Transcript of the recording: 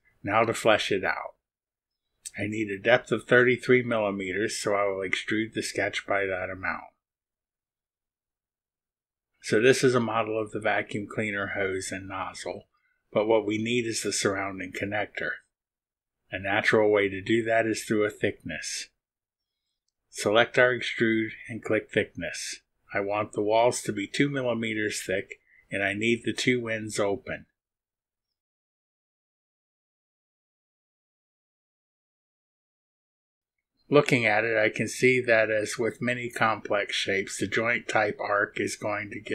Now to flesh it out. I need a depth of 33 millimeters, so I will extrude the sketch by that amount. So this is a model of the vacuum cleaner hose and nozzle, but what we need is the surrounding connector. A natural way to do that is through a thickness. Select our extrude and click thickness. I want the walls to be 2 millimeters thick, and I need the 2 ends open. Looking at it, I can see that as with many complex shapes, the joint type arc is going to give